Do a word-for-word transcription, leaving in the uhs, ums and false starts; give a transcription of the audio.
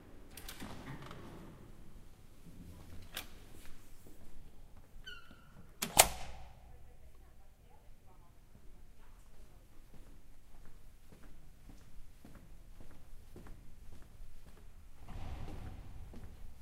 (no speech)